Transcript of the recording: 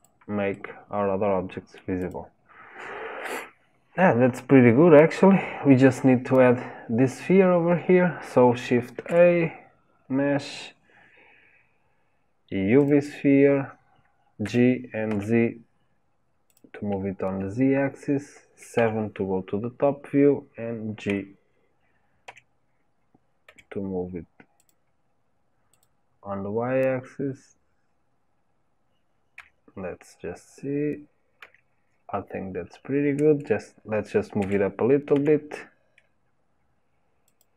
make our other objects visible. Yeah, that's pretty good actually. We just need to add this sphere over here. So Shift A, Mesh, UV sphere, G and Z to move it on the Z axis, 7 to go to the top view, and G to move it on the Y axis. Let's just see. I think that's pretty good. Let's just move it up a little bit.